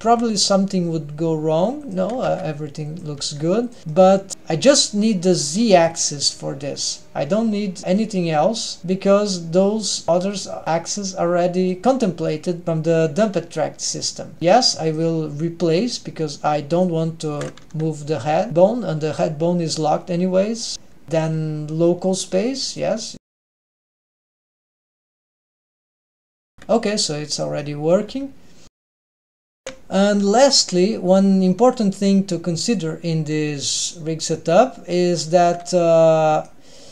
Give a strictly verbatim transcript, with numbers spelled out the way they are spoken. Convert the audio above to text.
probably something would go wrong. No, uh, everything looks good, but I just need the z-axis for this. I don't need anything else because those other axes are already contemplated from the dumped track system. Yes, I will replace because I don't want to move the head bone, and the head bone is locked anyways. Then local space, yes. Okay, so it's already working. And lastly, one important thing to consider in this rig setup is that uh,